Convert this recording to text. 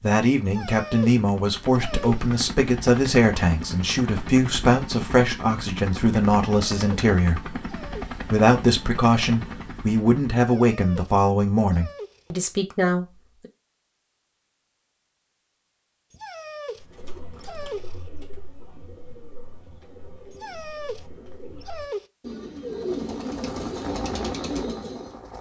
That evening Captain Nemo was forced to open the spigots of his air tanks and shoot a few spouts of fresh oxygen through the Nautilus's interior. Without this precaution, we wouldn't have awakened the following morning. To speak now.